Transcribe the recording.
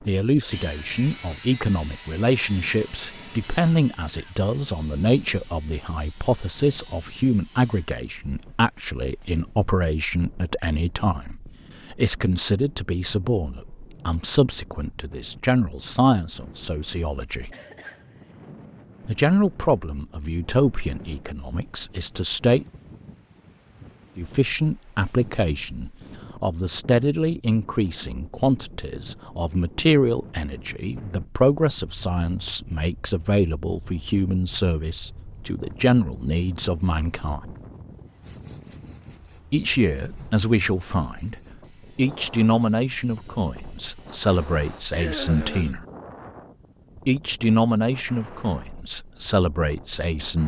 the elucidation of economic relationships, depending as it does on the nature of the hypothesis of human aggregation actually in operation at any time, is considered to be subordinate and subsequent to this general science of sociology. The general problem of utopian economics is to state the efficient application of the steadily increasing quantities of material energy the progress of science makes available for human service to the general needs of mankind. Each year, as we shall find, each denomination of coins celebrates a centenary. Each denomination of coins celebrates a centenary.